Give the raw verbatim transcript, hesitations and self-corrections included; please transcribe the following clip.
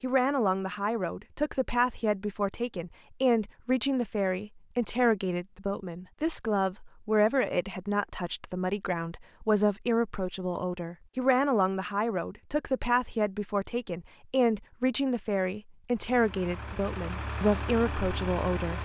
He ran along the high road, took the path he had before taken, and, reaching the ferry, interrogated the boatman. This glove, wherever it had not touched the muddy ground, was of irreproachable odor. He ran along the high road, took the path he had before taken, and, reaching the ferry, interrogated the boatman. It was of irreproachable odor.